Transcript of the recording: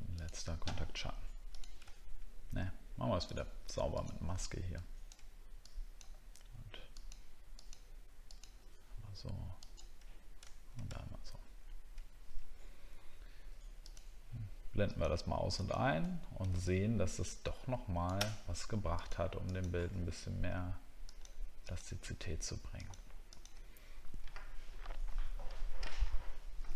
Letzter Kontaktschatten. Ne, machen wir es wieder sauber mit Maske hier. Und einmal so und einmal so. Blenden wir das mal aus und ein und sehen, dass es doch nochmal was gebracht hat, um dem Bild ein bisschen mehr Plastizität zu bringen.